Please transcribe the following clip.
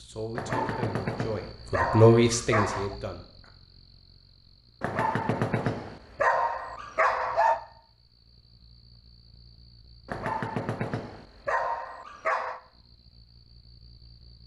solely to Him joy for the glorious things He had done.